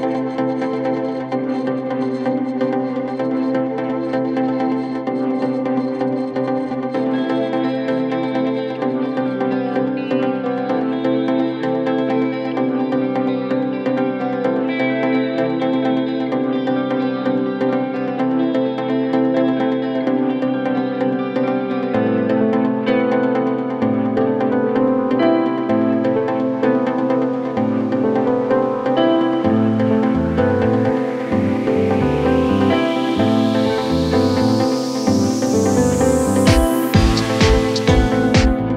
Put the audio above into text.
(no speech)